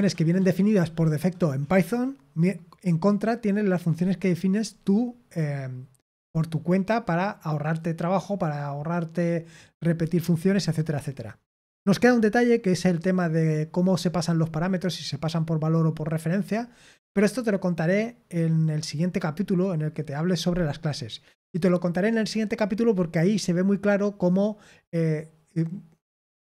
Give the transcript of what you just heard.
que vienen definidas por defecto en Python. En contra tienen las funciones que defines tú por tu cuenta para ahorrarte trabajo, para ahorrarte repetir funciones, etcétera, etcétera. Nos queda un detalle que es el tema de cómo se pasan los parámetros, si se pasan por valor o por referencia, pero esto te lo contaré en el siguiente capítulo en el que te hable sobre las clases. Y te lo contaré en el siguiente capítulo porque ahí se ve muy claro cómo